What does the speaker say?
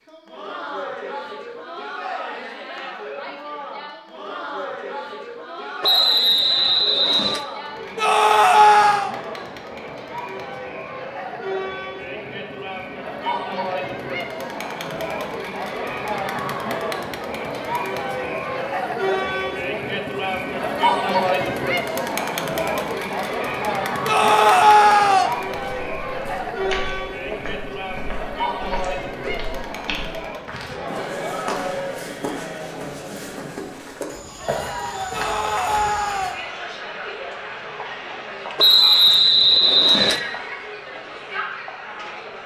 (no speech)